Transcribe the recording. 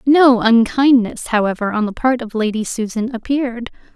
No unkindness, however, on the part of Lady Susan appeared,